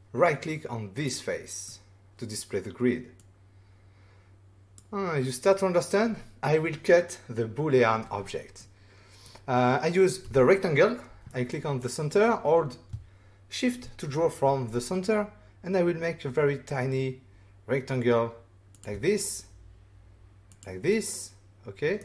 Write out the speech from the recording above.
Right-click on this face to display the grid. You start to understand? I will cut the Boolean object. I use the rectangle, I click on the center, hold Shift to draw from the center, and I will make a very tiny rectangle like this, okay?